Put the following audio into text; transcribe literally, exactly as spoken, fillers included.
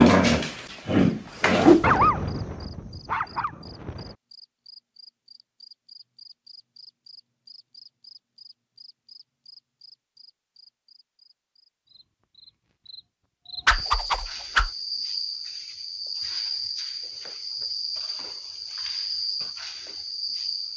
(no speech)